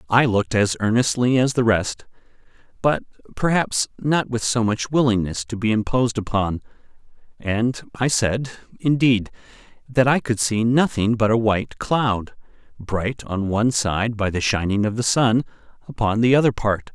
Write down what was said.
I looked as earnestly as the rest, but perhaps not with so much willingness to be imposed upon, and I said, indeed, that I could see nothing but a white cloud, bright on one side by the shining of the sun, upon the other part,